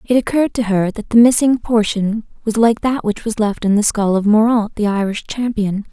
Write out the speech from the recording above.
It occurred to her that the missing portion was like that which was left in the skull of Morant, the Irish champion.